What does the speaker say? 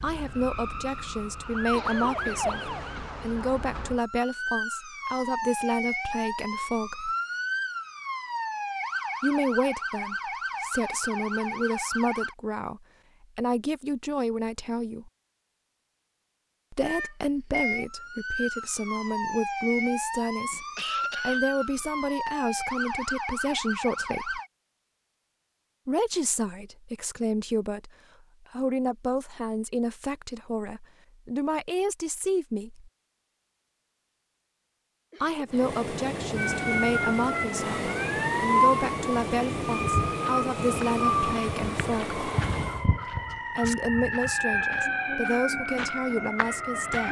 I have no objections to be made a marquis of, and go back to La Belle France, out of this land of plague and fog. You may wait then, said Sir Norman with a smothered growl, and I give you joy when I tell you. Dead and buried, repeated Sir Norman with gloomy sternness, and there will be somebody else coming to take possession shortly. Regicide! Exclaimed Hubert, holding up both hands in affected horror. Do my ears deceive me? I have no objections to be made a marquis of, and go back to La Belle France, out of this land of plague and fog, and admit no strangers, but those who can tell you La Masque is dead.